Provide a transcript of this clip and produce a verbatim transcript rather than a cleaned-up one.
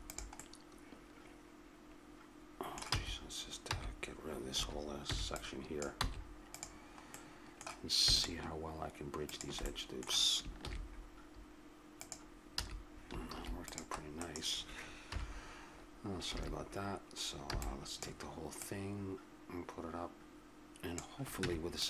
Let's just uh, get rid of this whole uh, section here and see how well I can bridge these edge loops. That worked out pretty nice. Oh, sorry about that. So uh, let's take the whole thing and put it up, and hopefully with the